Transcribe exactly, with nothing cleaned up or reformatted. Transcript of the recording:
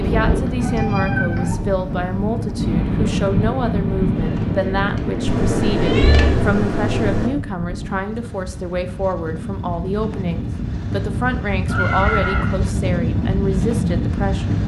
Piazza di San Marco was filled by a multitude who showed no other movement than that which proceeded from the pressure of newcomers trying to force their way forward from all the openings. But the front ranks were already close serried and resisted the pressure.